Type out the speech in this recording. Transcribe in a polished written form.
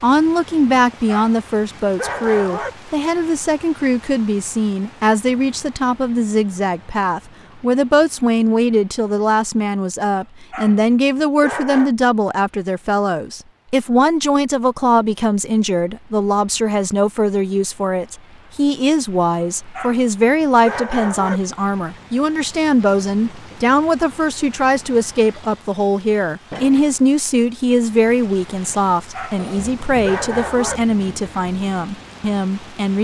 On looking back beyond the first boat's crew, the head of the second crew could be seen as they reached the top of the zigzag path, where the boatswain waited till the last man was up, and then gave the word for them to double after their fellows. If one joint of a claw becomes injured, the lobster has no further use for it. He is wise, for his very life depends on his armor. You understand, bosun? Down with the first who tries to escape up the hole here. In his new suit, he is very weak and soft, an easy prey to the first enemy to find him and